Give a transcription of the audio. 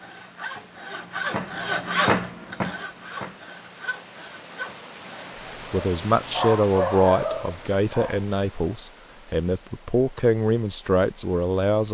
With as much shadow of right of Gaeta and Naples, and if the poor king remonstrates or allows